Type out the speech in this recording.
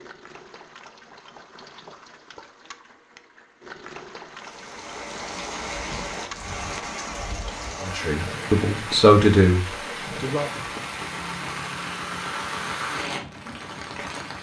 So to do.